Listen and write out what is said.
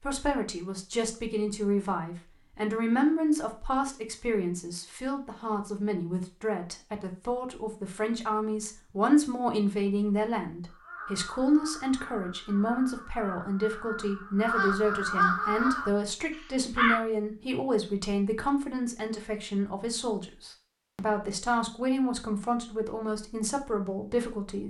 Prosperity was just beginning to revive, and the remembrance of past experiences filled the hearts of many with dread at the thought of the French armies once more invading their land. His coolness and courage in moments of peril and difficulty never deserted him, and, though a strict disciplinarian, he always retained the confidence and affection of his soldiers. About this task, William was confronted with almost insuperable difficulties.